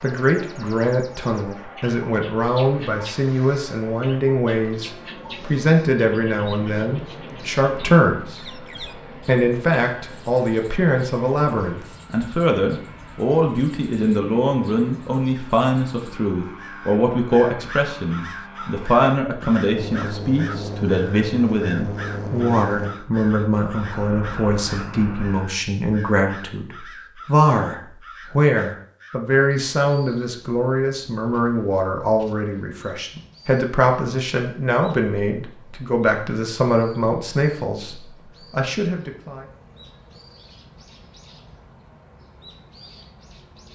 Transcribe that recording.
The great granite tunnel, as it went round by sinuous and winding ways, presented every now and then sharp turns, and in fact all the appearance of a labyrinth. And further, all beauty is in the long run only fineness of truth, or what we call expression, the finer accommodation of speech to that vision within. "Water," murmured my uncle in a voice of deep emotion and gratitude. "Var! Where?" The very sound of this glorious murmuring water already refreshed me. Had the proposition now been made to go back to the summit of Mount Sneffels, I should have declined.